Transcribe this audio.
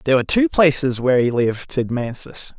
There were 2 places where he lived, said Mansus.